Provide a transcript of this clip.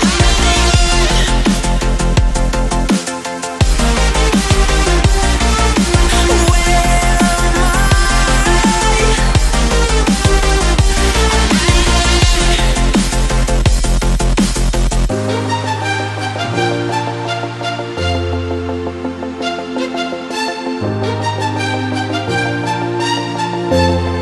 (no speech)